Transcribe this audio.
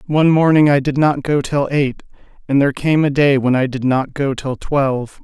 One morning I did not go till 8, and there came a day when I did not go till 12.